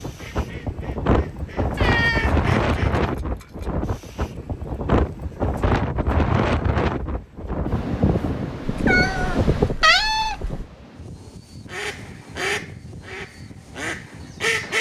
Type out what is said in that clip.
(no speech)